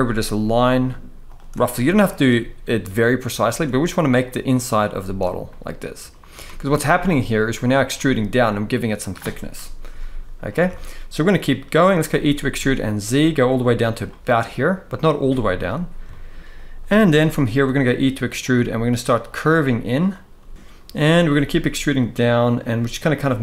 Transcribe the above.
with just a line roughly. You don't have to do it very precisely, but we just want to make the inside of the bottle like this. Because what's happening here is we're now extruding down and giving it some thickness. Okay, so we're going to keep going. Let's go E to extrude and Z, go all the way down to about here, but not all the way down. And then from here, we're going to go E to extrude and we're going to start curving in. And we're going to keep extruding down and we're just kind of